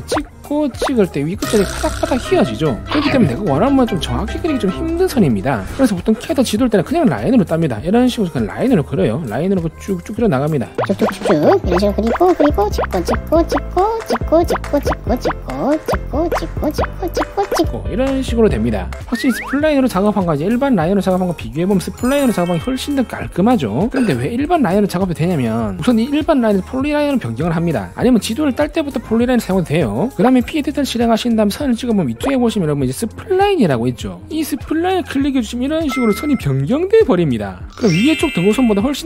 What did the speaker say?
찍을 때 위끝자리 바닥바닥 휘어지죠. 그렇기 때문에 내가 원하는 건 좀 정확히 그리기 좀 힘든 선입니다. 그래서 보통 캐릭터 지도할 때는 그냥 라인으로 땁니다. 이런 식으로 그냥 라인으로 그려요. 라인으로 쭉쭉 그려 나갑니다. 쭉쭉쭉쭉 이런 식으로 그리고 찍고 이런 식으로 됩니다. 확실히 스플라인으로 작업한 거 일반 라인으로 작업한 거 비교해보면 스플라인으로 작업한 게 훨씬 더 깔끔하죠. 그런데 왜 일반 라인으로 작업이 되냐면 우선 이 일반 라인에서 폴리라인으로 변경을 합니다. 아니면 지도를 딸 때부터 폴리라인을 사용해도 돼요. 그 다음에 PED를 실행하신 다음 선을 찍어보면 위쪽에 보시면 여러분 이제 스플라인이라고 있죠. 이 스플라인을 클릭해주시면 이런 식으로 선이 변경돼 버립니다. 그럼 위에 쪽 등고선보다 훨씬